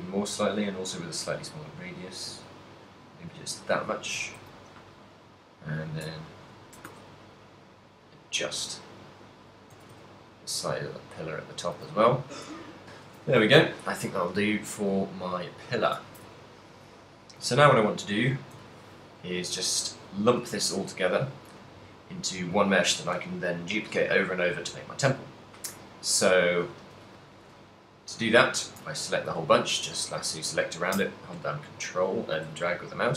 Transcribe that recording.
more slightly, and also with a slightly smaller radius, maybe just that much, and then adjust the side of the pillar at the top as well. There we go, I think that'll do for my pillar. So now what I want to do is just lump this all together into one mesh that I can then duplicate over and over to make my temple. So to do that, I select the whole bunch, just lasso select around it, hold down Control and drag with the mouse.